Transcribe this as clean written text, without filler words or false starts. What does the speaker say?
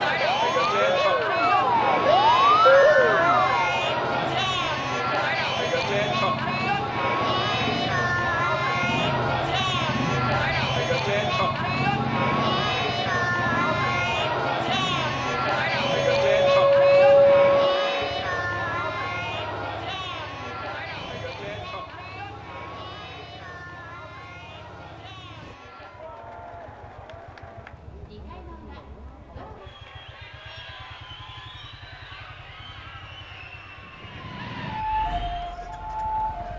(no speech)